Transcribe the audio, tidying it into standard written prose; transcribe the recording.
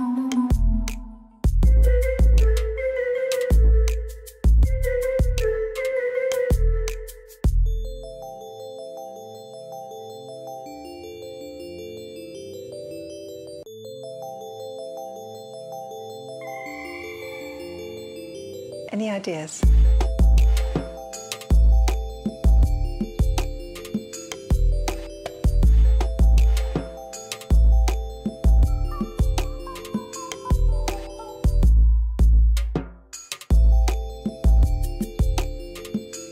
Any ideas?